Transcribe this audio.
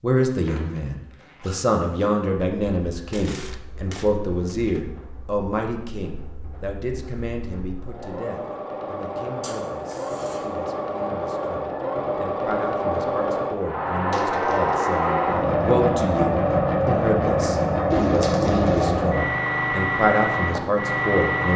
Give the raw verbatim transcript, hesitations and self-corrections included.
Where is the young man, the son of yonder magnanimous king? And quoth the Wazir, O mighty king, thou didst command him be put to death. And the king heard this, he was plain distraught, and cried out from his heart's core, and raised his head, saying, Woe to you! And heard this, he was plain distraught, and cried out from his heart's core, and